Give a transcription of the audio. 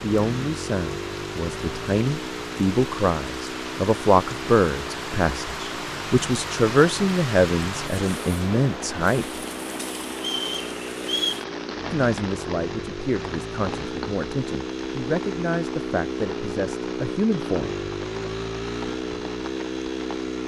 The only sound was the tiny, feeble cries of a flock of birds of passage, which was traversing the heavens at an immense height. Recognizing this light, which appeared to his conscience with more attention, he recognized the fact that it possessed a human form.